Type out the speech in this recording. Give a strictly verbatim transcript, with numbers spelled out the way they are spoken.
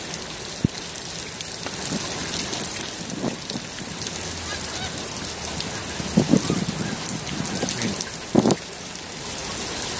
(no speech)